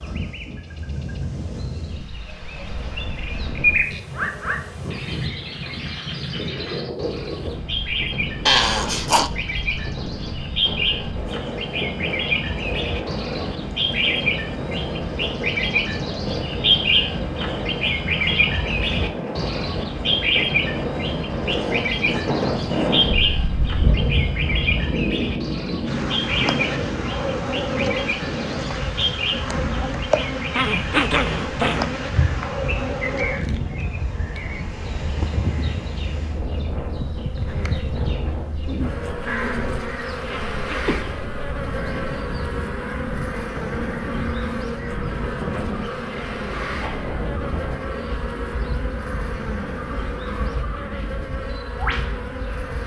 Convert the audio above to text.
(no speech)